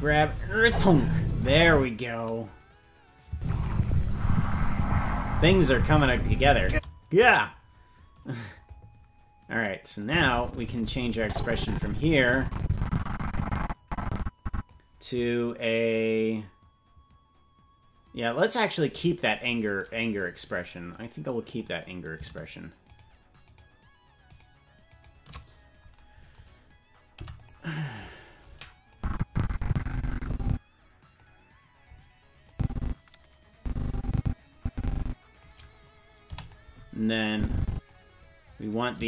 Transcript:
Grab Ertung. There we go. Things are coming together. Yeah! Alright, so now we can change our expression from here to a... Yeah, let's actually keep that anger expression. I think I will keep that anger expression. And then we want the